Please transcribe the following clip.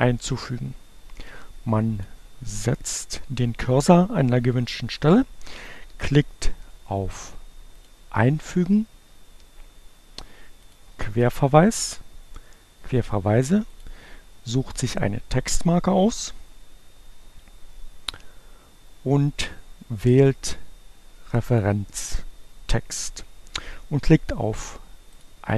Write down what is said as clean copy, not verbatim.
einzufügen. Man setzt den Cursor an der gewünschten Stelle, klickt auf Einfügen, Querverweise, sucht sich eine Textmarke aus und wählt Referenztext und klickt auf